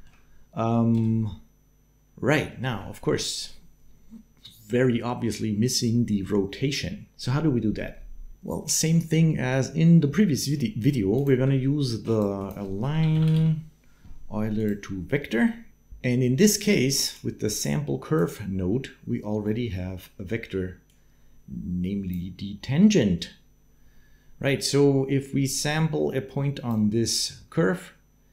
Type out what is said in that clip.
Right, now, of course, very obviously missing the rotation. So how do we do that? Well, same thing as in the previous video, we're going to use the align Euler to vector. And in this case, with the sample curve node, we already have a vector, namely the tangent. Right, so if we sample a point on this curve,